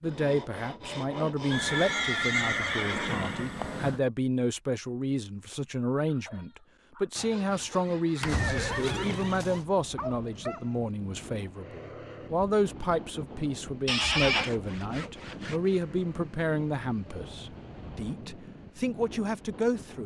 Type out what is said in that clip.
The day, perhaps, might not have been selected for an out-of-doors party had there been no special reason for such an arrangement, but seeing how strong a reason existed, even Madame Voss acknowledged that the morning was favourable. While those pipes of peace were being smoked overnight, Marie had been preparing the hampers. Dietz, think what you have to go through.